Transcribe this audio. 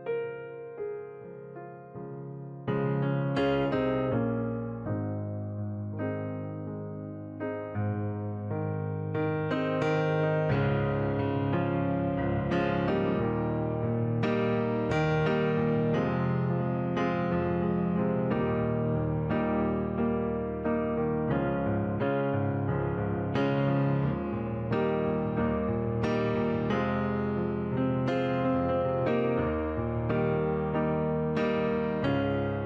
(no speech)